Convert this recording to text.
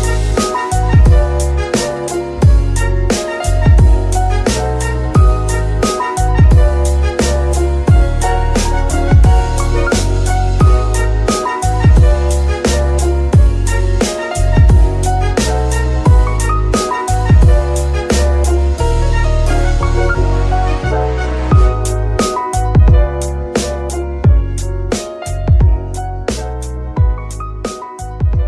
(no speech)